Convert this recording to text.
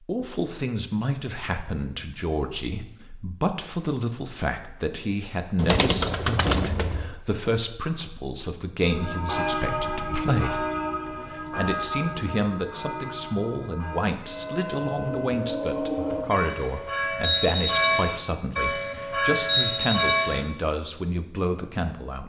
Awful things might have happened to Georgy, but for the little fact that he had never studied the first principles of the game he was expected to play, and it seemed to him that something small and white slid along the wainscot of the corridor and vanished quite suddenly, just as a candle flame does when you blow the candle out.